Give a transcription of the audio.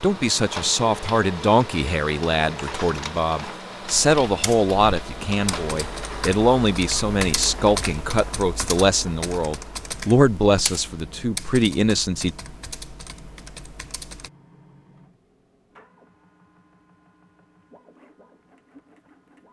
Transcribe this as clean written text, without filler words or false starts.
"Don't be such a soft-hearted donkey, Harry, lad," retorted Bob. "Settle the whole lot if you can, boy. It'll only be so many skulking cutthroats the less in the world. Lord bless us for the two pretty innocents he..."